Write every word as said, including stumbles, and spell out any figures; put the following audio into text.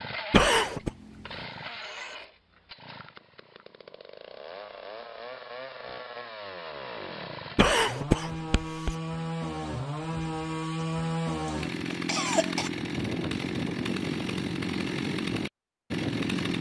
(no speech)